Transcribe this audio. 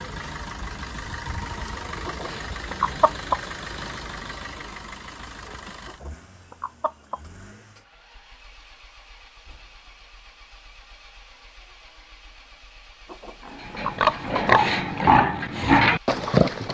(no speech)